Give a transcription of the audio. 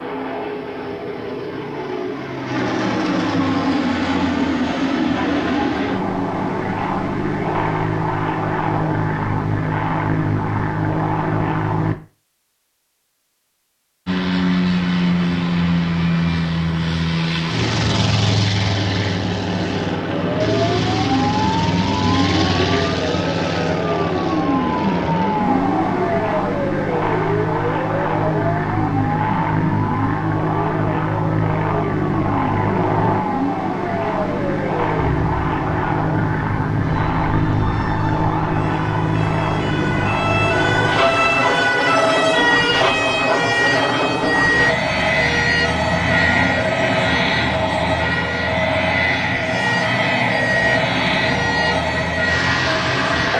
(no speech)